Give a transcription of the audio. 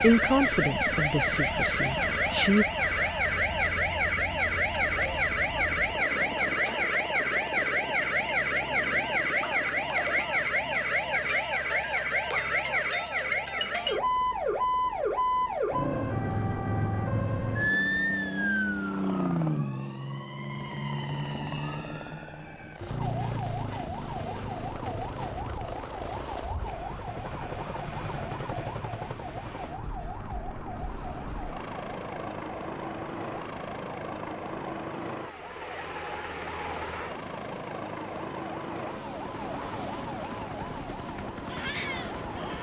In confidence of this secrecy, she